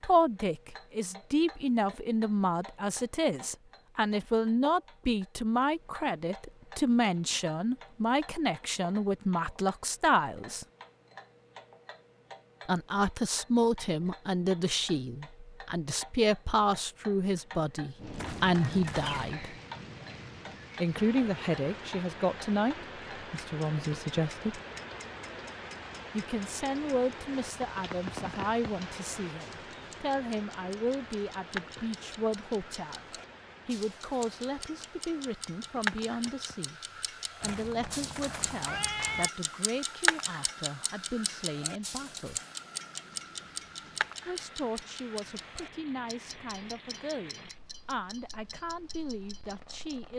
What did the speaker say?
Poor Dick is deep enough in the mud as it is, and it will not be to my credit to mention my connection with Matlock Styles. And Arthur smote him under the shield, and the spear passed through his body, and he died. Including the headache she has got tonight, Mr. Romsey suggested. You can send word to Mr. Adams that I want to see him. Tell him I will be at the Beechwood Hotel. He would cause letters to be written from beyond the sea, and the letters would tell that the great King Arthur had been slain in battle. I thought she was a pretty nice kind of a girl, and I can't believe that she